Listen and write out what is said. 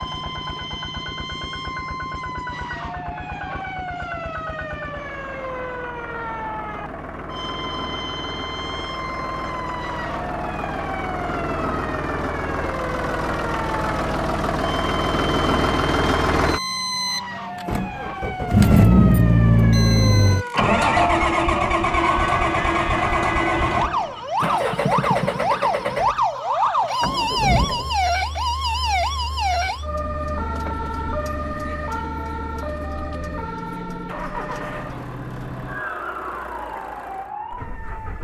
(no speech)